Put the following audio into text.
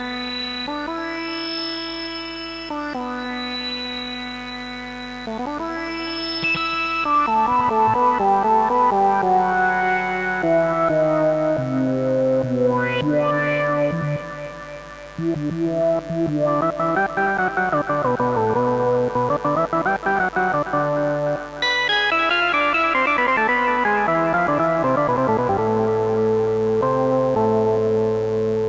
(no speech)